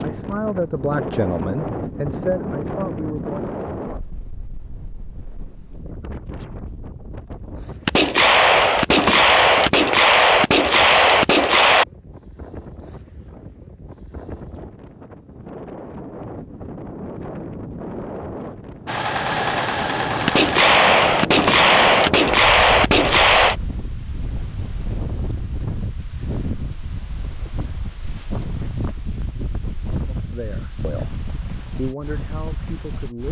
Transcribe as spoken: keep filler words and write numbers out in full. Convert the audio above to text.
I smiled at the black gentleman and said I thought we were going to... there. Well, we wondered how people could live